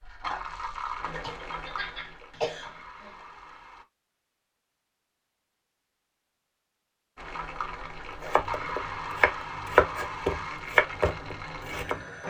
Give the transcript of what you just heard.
(no speech)